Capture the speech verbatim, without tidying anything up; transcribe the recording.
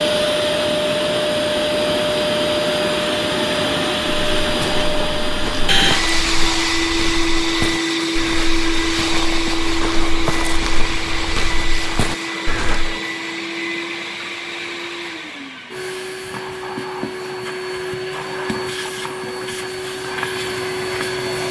(no speech)